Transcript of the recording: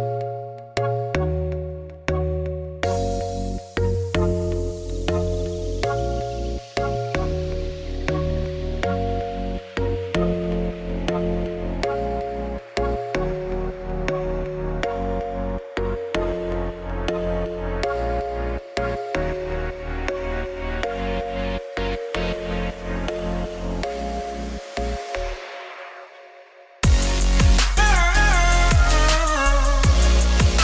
(no speech)